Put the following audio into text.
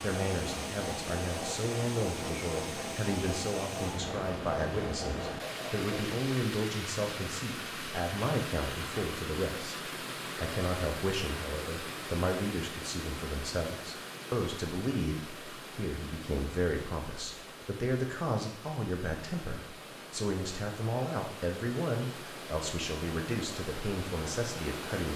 Their manners and habits are now so well known to the world, having been so often described by eyewitnesses, that it would be only indulging self-conceit, add my account in full to the rest. I cannot help wishing, however, that my readers could see them for themselves. First, to believe, here he became very pompous, that they are the cause of all your bad temper. So we must have them all out, every one, else we shall be reduced to the painful necessity of cutting